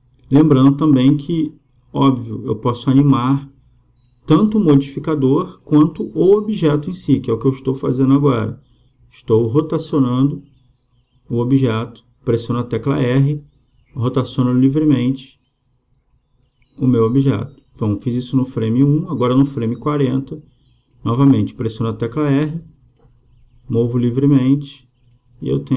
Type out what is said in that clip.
Lembrando também que, óbvio, eu posso animar tanto o modificador quanto o objeto em si, que é o que eu estou fazendo agora. Estou rotacionando o objeto, pressiono a tecla R, rotaciono livremente o meu objeto. Então, fiz isso no frame 1, agora no frame 40, novamente pressiono a tecla R, movo livremente e eu tenho